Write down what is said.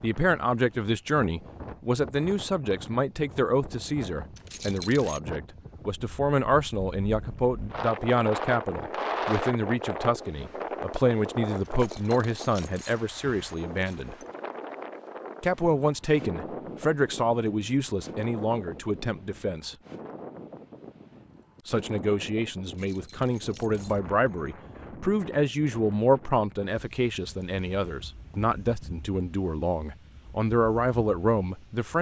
The apparent object of this journey was that the new subjects might take their oath to Caesar, and the real object was to form an arsenal in Jacopo d'Appiano's capital, within the reach of Tuscany, a plan which neither the Pope nor his son had ever seriously abandoned. Capua once taken, Frederick saw that it was useless any longer to attempt defense. Such negotiations, made with cunning supported by bribery, proved as usual more prompt and efficacious than any others, not destined to endure long. On their arrival at Rome, the French